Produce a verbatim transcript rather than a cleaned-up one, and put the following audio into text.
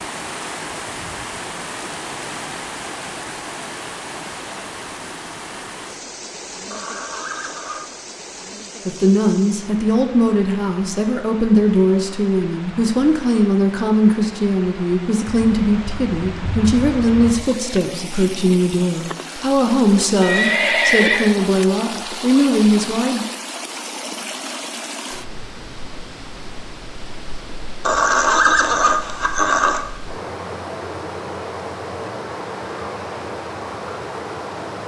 If the nuns at the old moated house ever opened their doors to women whose one claim on their common Christianity was the claim to be pitied, when she heard Linley's footsteps approaching the door. "Our home, sir," said Colonel Blaylock, removing his wide